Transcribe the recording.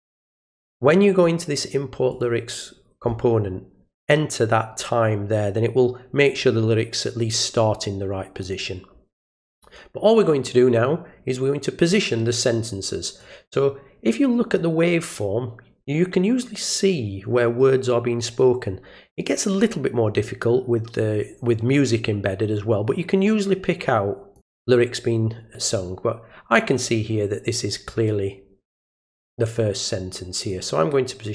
When you go into this import lyrics component, enter that time there, then it will make sure the lyrics at least start in the right position. But all we're going to do now is we're going to position the sentences. So if you look at the waveform, you can usually see where words are being spoken. It gets a little bit more difficult with music embedded as well, but you can usually pick out lyrics being sung. But I can see here that this is clearly the first sentence here, so I'm going to position